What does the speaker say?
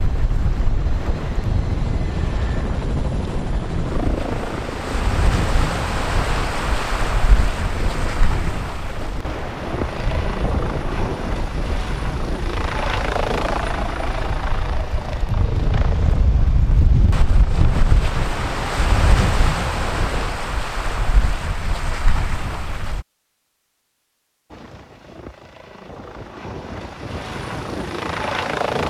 (no speech)